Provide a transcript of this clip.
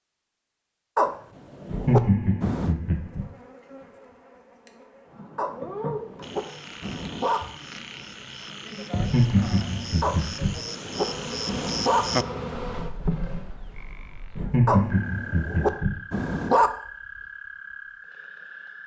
(no speech)